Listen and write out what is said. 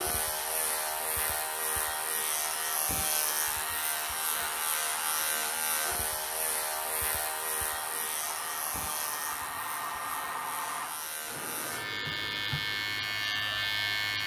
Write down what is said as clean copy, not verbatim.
(no speech)